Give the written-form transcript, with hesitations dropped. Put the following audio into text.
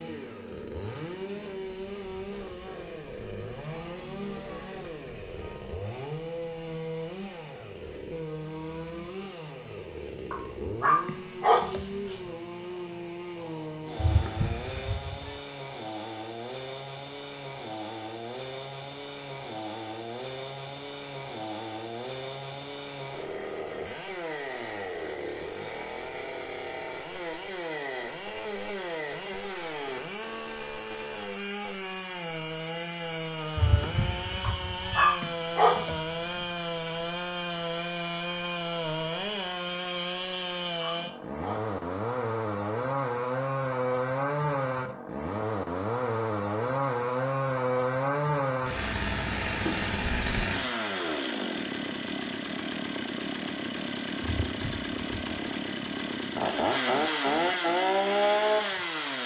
(no speech)